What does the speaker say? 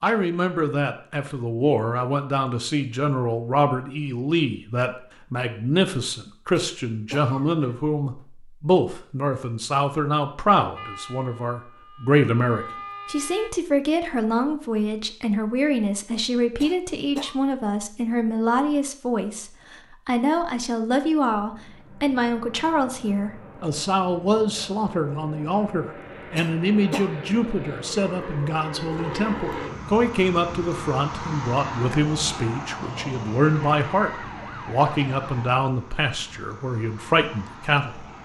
I remember that after the war, I went down to see General Robert E. Lee, that magnificent Christian gentleman of whom both North and South are now proud as one of our great Americans. She seemed to forget her long voyage and her weariness as she repeated to each one of us in her melodious voice, "I know I shall love you all, and my Uncle Charles here." A sow was slaughtered on the altar, and an image of Jupiter set up in God's holy temple. Coy came up to the front and brought with him a speech which he had learned by heart, walking up and down the pasture where he had frightened the cattle.